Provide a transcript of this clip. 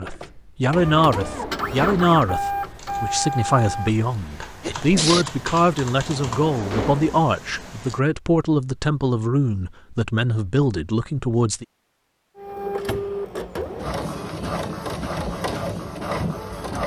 Yarinareth, which signifieth beyond. These words be carved in letters of gold upon the arch of the great portal of the Temple of Rune that men have builded, looking towards the